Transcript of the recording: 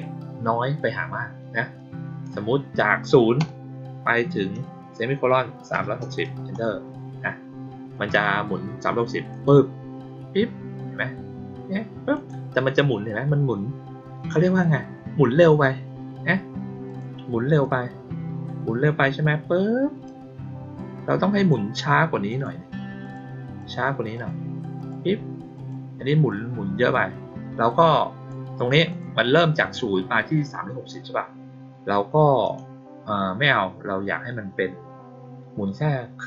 น้อยไปหามากนะสมมุติจาก0ไปถึงเซมิโคลอน360 enter นะมันจะหมุน360ปึ๊บปิ๊บเห็นไหมเนี่ยปึ๊บแต่มันจะหมุนเห็นไหมมันหมุนเขาเรียกว่าไงหมุนเร็วไปนะหมุนเร็วไปใช่ไหมปึ๊บเราต้องให้หมุนช้ากว่านี้หน่อยปิ๊บอันนี้หมุนเยอะไปแล้วก็ตรงนี้มันเริ่มจาก0มาที่360ใช่ป่ะเราก็ไม่เอาเราอยากให้มันเป็นหมุนแค่